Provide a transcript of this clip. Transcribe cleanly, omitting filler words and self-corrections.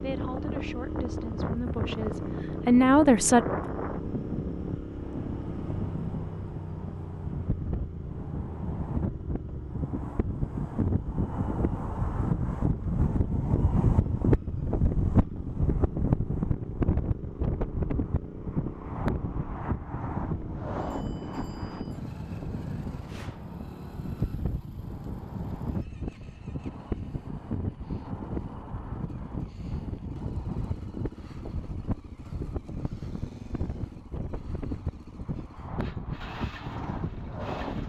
They had halted a short distance from the bushes, and now their